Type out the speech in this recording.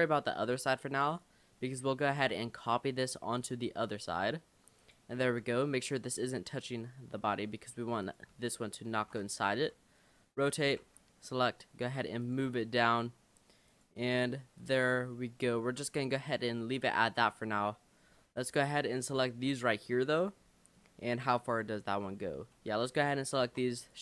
about the other side for now, because we'll go ahead and copy this onto the other side. And there we go. Make sure this isn't touching the body because we want this one to not go inside it. Rotate, select, go ahead and move it down. And there we go. We're just going to go ahead and leave it at that for now. Let's go ahead and select these right here though. And how far does that one go? Yeah, let's go ahead and select these.